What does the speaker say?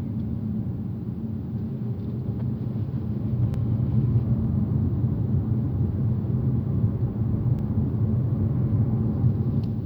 (no speech)